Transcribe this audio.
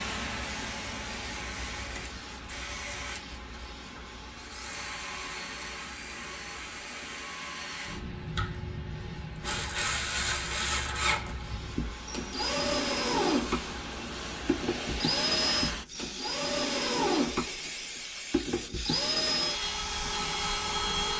(no speech)